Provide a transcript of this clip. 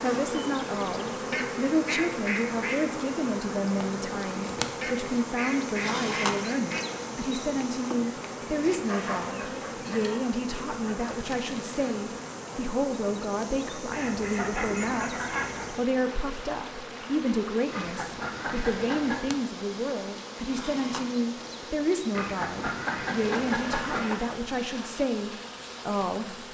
But this is not all. Little children do have words given unto them many times, which confound the wise and the learned. But he said unto me, There is no God. Yea, and he taught me that which I should say. Behold, O God, they cry unto thee with their mouths, while they are puffed up, even to greatness, with the vain things of the world. But he said unto me, There is no God. Yea, and he taught me that which I should say. Oh,